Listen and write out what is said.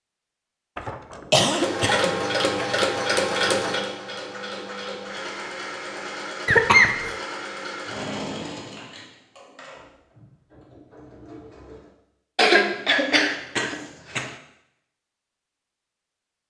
(no speech)